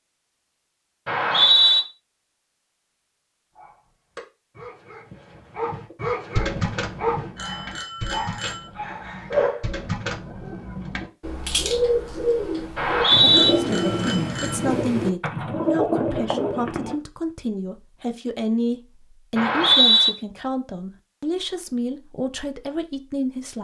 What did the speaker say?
It's nothing big. Your compassion prompted him to continue. Have you any influence you can count on? Delicious meal Ode had ever eaten in his life.